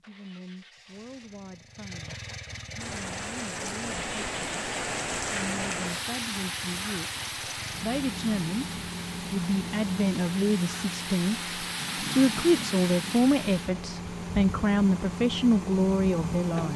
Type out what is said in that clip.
Given them worldwide fame, they determined, with the advent of Louis XVI, to eclipse all their former efforts and crown the professional glory of their lives.